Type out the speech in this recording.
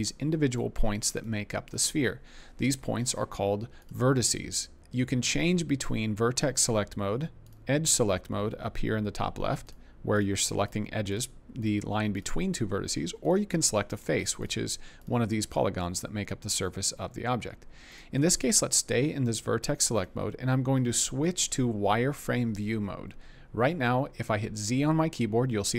these individual points that make up the sphere. These points are called vertices. You can change between vertex select mode, edge select mode up here in the top left, where you're selecting edges, the line between two vertices, or you can select a face, which is one of these polygons that make up the surface of the object. In this case, let's stay in this vertex select mode, and I'm going to switch to wireframe view mode. Right now, if I hit Z on my keyboard, you'll see